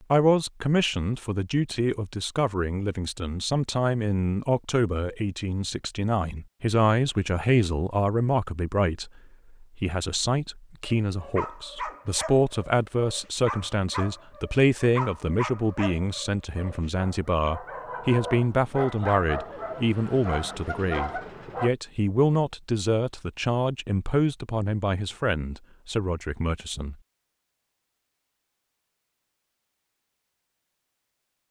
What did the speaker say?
I was commissioned for the duty of discovering Livingstone sometime in October 1869. His eyes, which are hazel, are remarkably bright. He has a sight keen as a hawk's, the sport of adverse circumstances, the plaything of the miserable beings sent to him from Zanzibar. He has been baffled and worried, even almost to the grave. Yet he will not desert the charge imposed upon him by his friend, Sir Roderick Murchison.